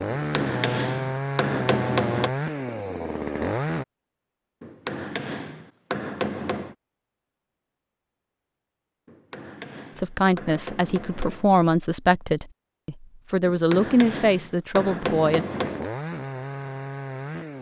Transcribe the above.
Of kindness as he could perform unsuspected, for there was a look in his face that troubled the boy.